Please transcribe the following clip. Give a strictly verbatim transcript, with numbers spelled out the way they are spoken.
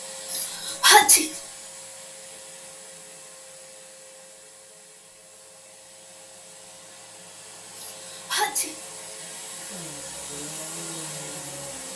Hati. Hati.